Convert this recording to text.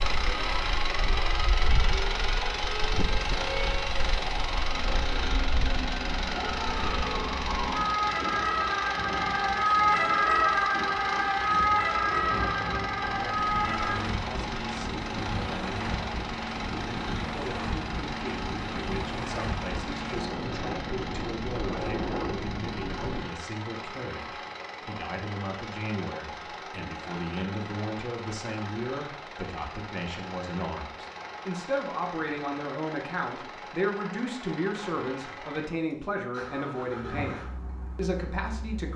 Instead of operating on their own account, they are reduced to mere servants of attaining pleasure and avoiding pain. Is a capacity to